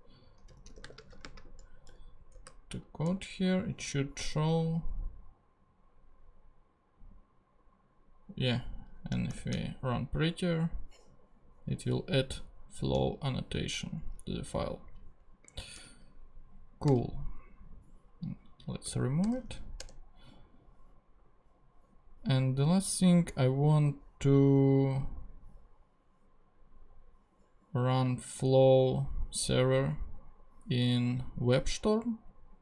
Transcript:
the code here. It should show. Yeah, and if we run Prettier, it will add flow annotation to the file. Cool. Let's remove it. And the last thing, I want to run flow server in WebStorm.